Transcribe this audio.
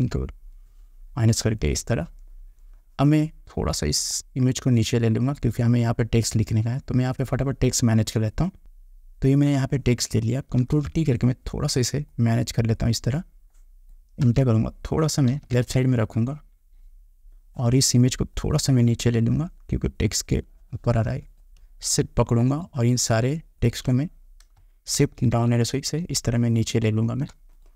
Good, minus करके इस तरह। अब मैं थोड़ा सा इस इमेज को नीचे ले लूँगा क्योंकि हमें यहाँ पे टेक्स्ट लिखने का है, तो मैं यहाँ पे फटाफट टेक्स्ट मैनेज कर लेता हूँ। तो ये मैंने यहाँ पे टेक्स्ट ले लिया, कंट्रोल टी करके मैं थोड़ा सा इसे मैनेज कर लेता हूँ इस तरह। इंटर करूँगा, थोड़ा सा मैं लेफ्ट साइड में रखूँगा और इस इमेज को थोड़ा सा मैं नीचे ले लूँगा क्योंकि टेक्स्ट के ऊपर आ रहा है। शिफ्ट पकड़ूँगा और इन सारे टेक्स्ट को मैं शिफ्ट डाउन एरो से इस तरह मैं नीचे ले लूँगा मैं।